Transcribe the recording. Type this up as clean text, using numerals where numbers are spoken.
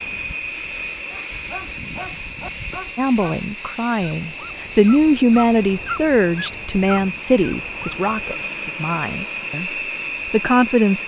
Ambling, crying, the new humanity surged to man's cities, his rockets, his mines. The confidence